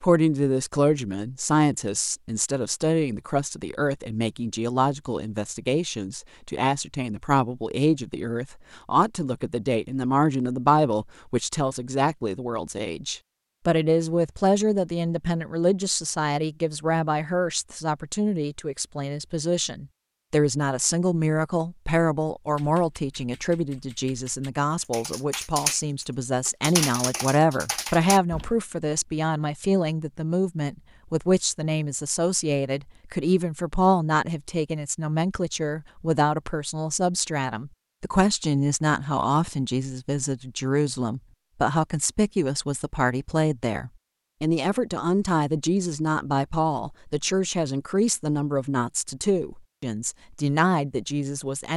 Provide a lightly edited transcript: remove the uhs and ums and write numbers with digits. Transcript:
According to this clergyman, scientists, instead of studying the crust of the earth and making geological investigations to ascertain the probable age of the earth, ought to look at the date in the margin of the Bible, which tells exactly the world's age. But it is with pleasure that the Independent Religious Society gives Rabbi Hirsch this opportunity to explain his position. There is not a single miracle, parable, or moral teaching attributed to Jesus in the Gospels of which Paul seems to possess any knowledge whatever. But I have no proof for this beyond my feeling that the movement with which the name is associated could even for Paul not have taken its nomenclature without a personal substratum. The question is not how often Jesus visited Jerusalem, but how conspicuous was the part he played there. In the effort to untie the Jesus knot by Paul, the Church has increased the number of knots to 2. Denied that Jesus was